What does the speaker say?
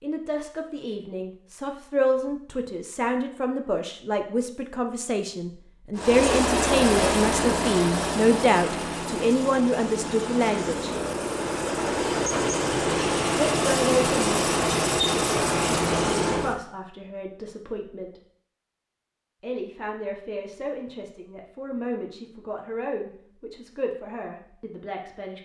In the dusk of the evening, soft thrills and twitters sounded from the bush like whispered conversation, and very entertaining it must have been, no doubt, to anyone who understood the language. Cross after her disappointment. Ellie found their affairs so interesting that for a moment she forgot her own, which was good for her. Did the Black Spanish